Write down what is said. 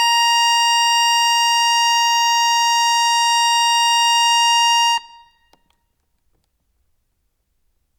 (no speech)